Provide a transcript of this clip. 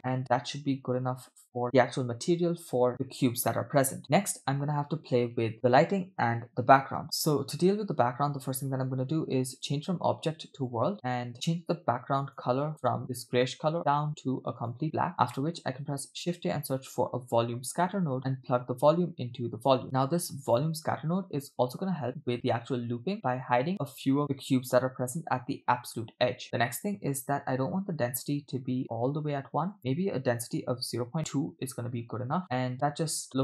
and that should be good enough for the actual material for the cubes that are present. Next, I'm going to have to play with the lighting and the background. So to deal with the background, the first thing that I'm going to do is change from object to world and change the background color from this grayish color down to a complete black, after which I can press Shift A and search for a volume scatter node and plug the volume into the volume. Now this volume scatter node is also going to help with the actual looping by hiding a few of the cubes that are present at the absolute edge. The next thing is that I don't want the density to be all the way at 1. Maybe a density of 0.2 is going to be good enough, and that just looks